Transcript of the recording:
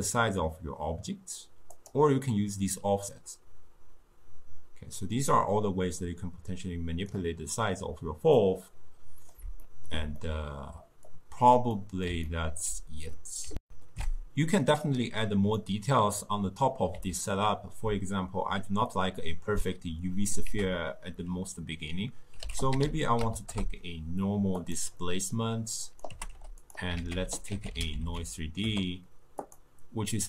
the size of your objects, or you can use these offsets. Okay, so these are all the ways that you can potentially manipulate the size of your FOV, and probably that's it. You can definitely add more details on the top of this setup. For example, I do not like a perfect UV sphere at the most beginning, so maybe I want to take a normal displacement, and let's take a noise 3D, which is